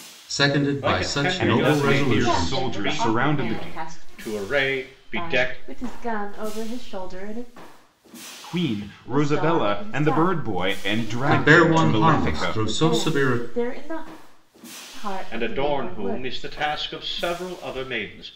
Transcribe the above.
seconded by such noble resolution. Soldiers surrounded the to array, bedecked with his gun over his shoulder and Queen, Rosabella, and the bird boy, and dragged them to Malefica. Through so severe and adorn whom is the task of several other maidens,